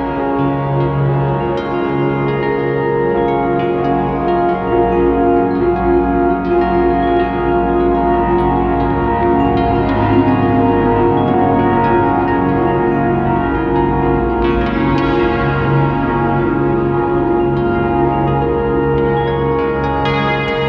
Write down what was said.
(no speech)